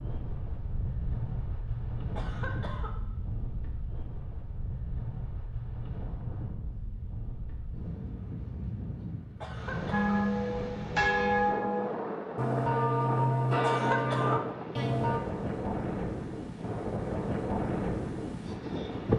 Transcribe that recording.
(no speech)